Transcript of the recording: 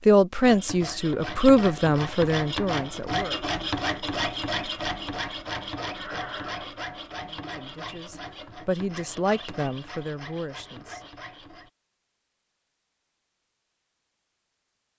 The old prince used to approve of them for their endurance at work. But he disliked them for their boorishness.